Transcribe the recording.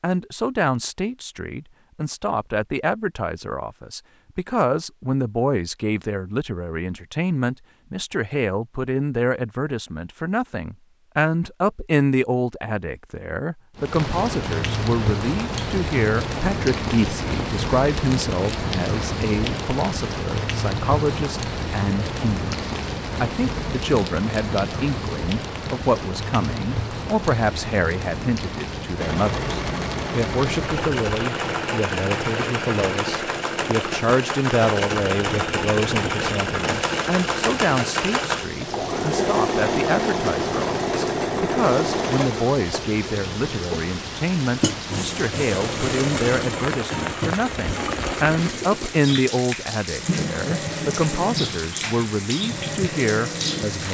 and so down State Street and stopped at the Advertiser office, because when the boys gave their literary entertainment, Mr. Hale put in their advertisement for nothing. And up in the old attic there, the compositors were relieved to hear Patrick Deasy describe himself as a philosopher, psychologist, and healer. I think the children had got inkling of what was coming, or perhaps Harry had hinted it to their mothers. We have worshipped with the lily, we have meditated with the lotus, we have charged in battle array with the rose and the chrysanthemum. And so down State Street and stopped at the Advertiser office, because when the boys gave their literary entertainment, Mr. Hale put in their advertisement for nothing. And up in the old attic there, the compositors were relieved to hear